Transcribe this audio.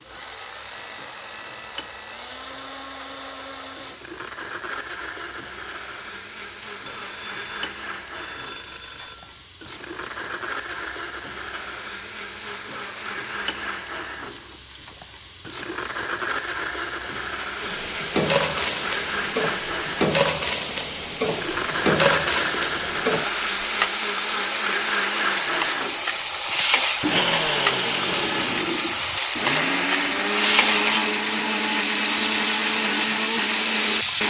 (no speech)